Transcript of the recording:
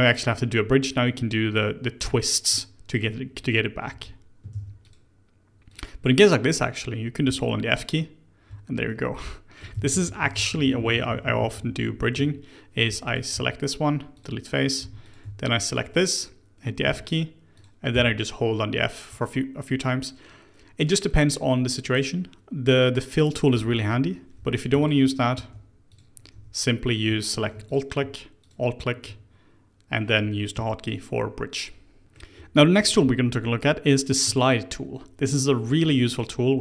I actually have to do a bridge. Now you can do the twists to get it back. But in cases like this, actually, you can just hold on the F key, and there you go. This is actually a way I often do bridging, is I select this one, delete face, then I select this, hit the F key, and then I just hold on the F for a few times. It just depends on the situation. The fill tool is really handy, but if you don't want to use that, simply use select alt click, and then use the hotkey for bridge. Now the next tool we're going to take a look at is the slide tool. This is a really useful tool.